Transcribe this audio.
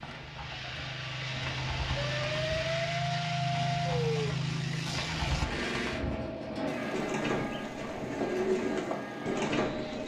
(no speech)